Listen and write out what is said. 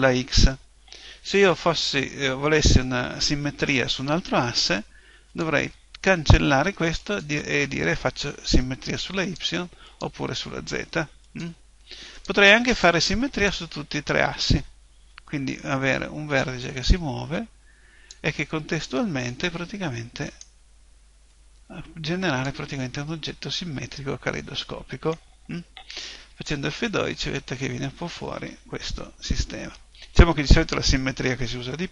la x. Se io volessi una simmetria su un altro asse, dovrei cancellare questo e dire faccio simmetria sulla y oppure sulla z. Potrei anche fare simmetria su tutti e tre assi, quindi avere un vertice che si muove e che contestualmente generare praticamente un oggetto simmetrico caleidoscopico. Facendo F12 vedete che viene un po' fuori questo sistema. Diciamo che di solito la simmetria che si usa di